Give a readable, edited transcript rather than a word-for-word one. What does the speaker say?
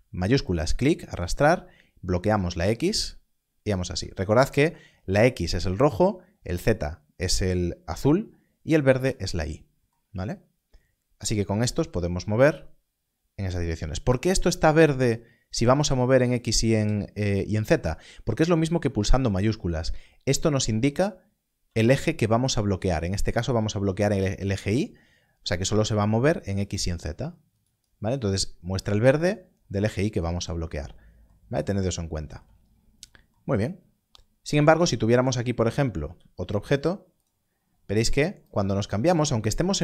mayúsculas, clic, arrastrar, bloqueamos la X y vamos así. Recordad que la X es el rojo, el Z es el azul y el verde es la Y, ¿vale? Así que con estos podemos mover en esas direcciones. ¿Por qué esto está verde si vamos a mover en X y en Z? Porque es lo mismo que pulsando mayúsculas. Esto nos indica el eje que vamos a bloquear. En este caso vamos a bloquear el eje Y, o sea que solo se va a mover en X y en Z, ¿vale? Entonces muestra el verde del eje Y que vamos a bloquear, ¿vale? Tened eso en cuenta. Muy bien. Sin embargo, si tuviéramos aquí, por ejemplo, otro objeto, veréis que cuando nos cambiamos, aunque estemos